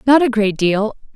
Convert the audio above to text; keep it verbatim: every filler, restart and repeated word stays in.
Not a great deal.